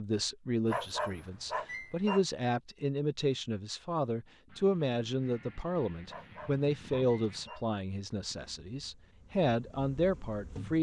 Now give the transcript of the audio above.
this religious grievance, but he was apt, in imitation of his father, to imagine that the Parliament, when they failed of supplying his necessities, had, on their part, free